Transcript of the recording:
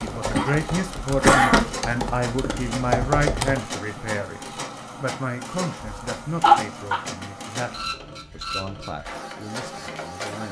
It was a great misfortune, and I would give my right hand to repair it. But my conscience does not pay broken if that. For strong class, you must be on the line.